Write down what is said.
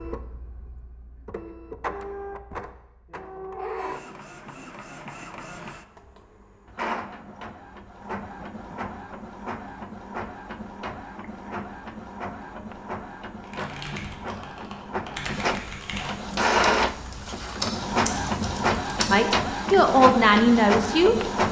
Might your old nanny notice you?